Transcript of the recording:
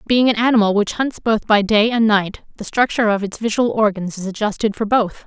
Being an animal which hunts both by day and night, the structure of its visual organs is adjusted for both.